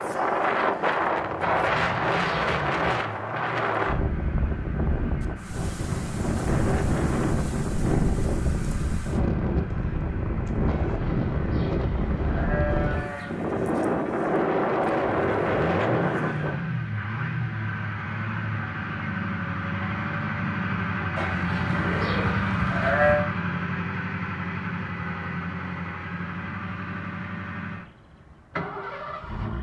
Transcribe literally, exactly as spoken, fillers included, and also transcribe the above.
(no speech)